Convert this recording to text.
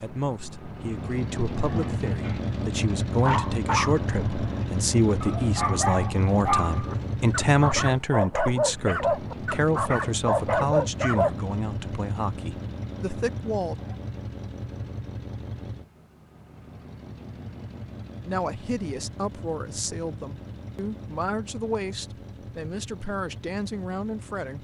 At most, he agreed to a public theory that she was going to take a short trip and see what the East was like in wartime. In tam o' shanter and tweed skirt, Carol felt herself a college junior going out to play hockey. The thick wall. Now a hideous uproar assailed them. Mired to the waist, and Mr. Parrish dancing round and fretting.